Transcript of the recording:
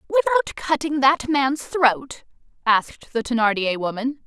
"Without cutting that man's throat?" asked the Thénardier woman.